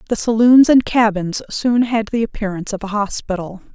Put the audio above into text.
The saloons and cabins soon had the appearance of a hospital.